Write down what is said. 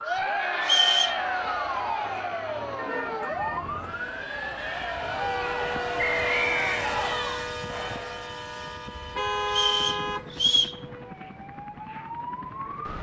(no speech)